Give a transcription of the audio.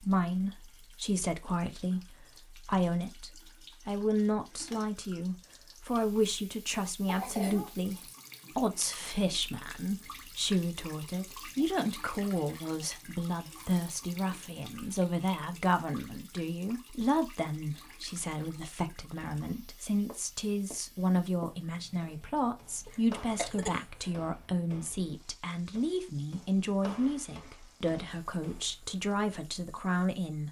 "Mine," she said quietly. "I own it. I will not lie to you, for I wish you to trust me absolutely." "Odds fish, man," she retorted. "You don't call those bloodthirsty ruffians over there government, do you?" "Blood, then," she said with affected merriment. "Since 'tis one of your imaginary plots, you'd best go back to your own seat and leave me enjoy music." Ordered her coach to drive her to the Crown Inn.